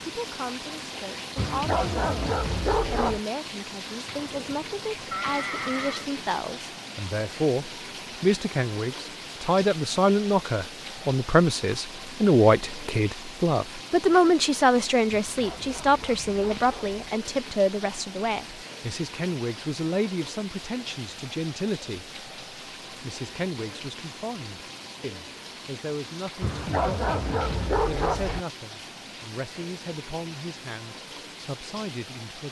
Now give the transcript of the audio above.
People come to this church from all over the world, and the American cousins think as much of it as the English themselves. And therefore, Mr. Kenwigs tied up the silent knocker on the premises in a white kid glove. But the moment she saw the stranger asleep, she stopped her singing abruptly and tiptoed the rest of the way. Mrs. Kenwigs was a lady of some pretensions to gentility. Mrs. Kenwigs was confined in, as there was nothing to be got. Yet he said nothing, and resting his head upon his hand, subsided into a